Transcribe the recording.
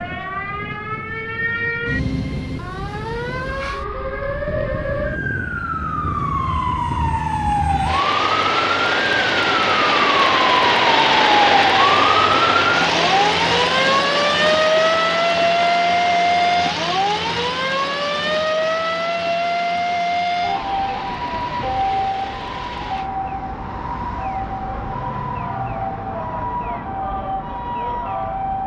(no speech)